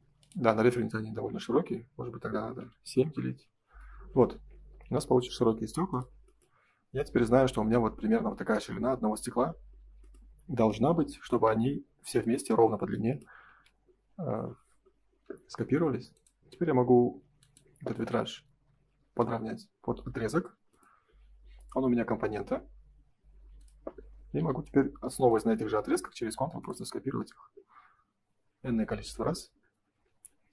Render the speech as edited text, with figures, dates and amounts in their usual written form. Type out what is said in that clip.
Да, на референсе они довольно широкие. Может быть, тогда надо 7 делить. Вот. У нас получится широкие стекла. Я теперь знаю, что у меня вот примерно вот такая ширина одного стекла должна быть, чтобы они все вместе ровно по длине скопировались. Теперь я могу этот витраж подровнять под отрезок. Он у меня компонента. И могу теперь, основываясь на этих же отрезках, через Ctrl просто скопировать их n-ное количество раз.